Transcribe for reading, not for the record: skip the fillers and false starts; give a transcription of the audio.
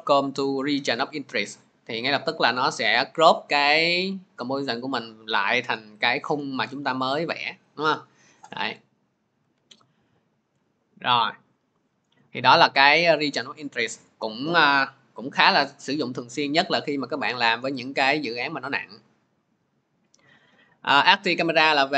come to region of interest thì ngay lập tức là nó sẽ crop cái composition của mình lại thành cái khung mà chúng ta mới vẽ, đúng không? Đấy. Rồi. Thì đó là cái region of interest, cũng khá là sử dụng thường xuyên, nhất là khi mà các bạn làm với những cái dự án mà nó nặng. Active camera là về